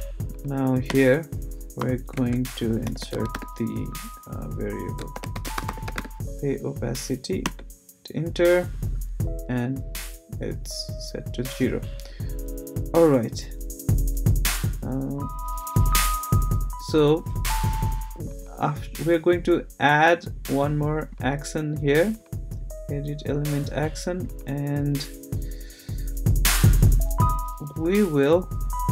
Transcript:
Now here we're going to insert the variable pay opacity, enter, and it's set to 0. All right, so we're going to add one more action here, edit element action, and we will